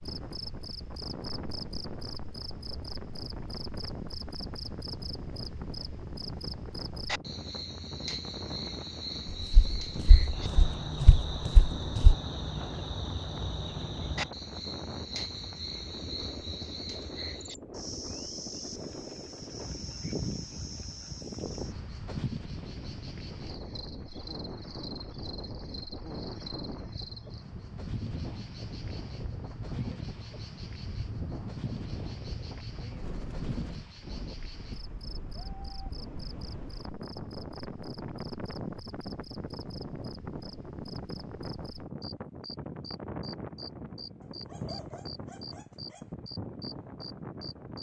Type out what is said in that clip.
(no speech)